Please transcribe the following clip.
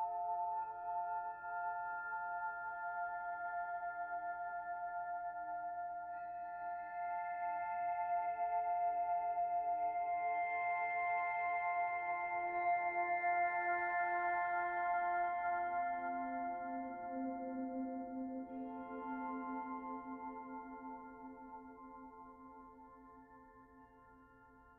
(no speech)